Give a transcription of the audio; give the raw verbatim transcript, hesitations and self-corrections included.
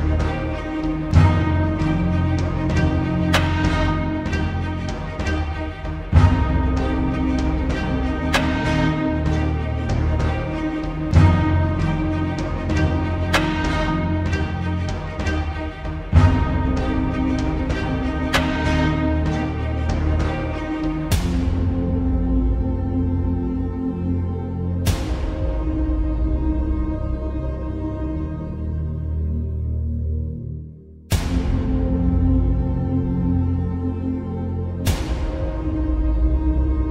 (no speech)